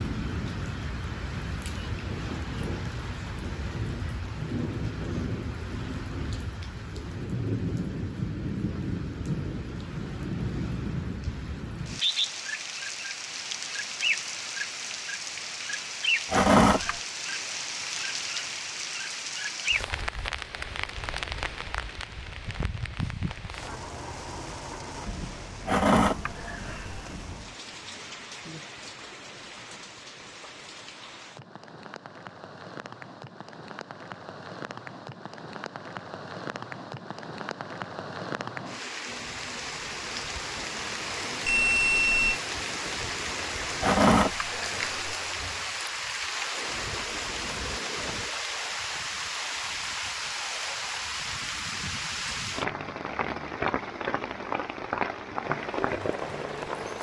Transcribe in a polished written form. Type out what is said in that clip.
(no speech)